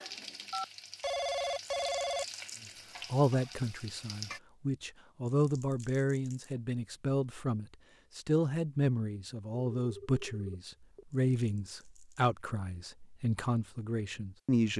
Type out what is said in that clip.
All that countryside, which, although the barbarians had been expelled from it, still had memories of all those butcheries, ravings, outcries, and conflagrations.